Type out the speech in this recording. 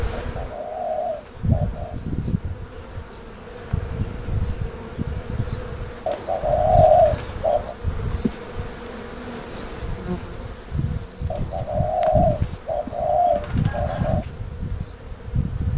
(no speech)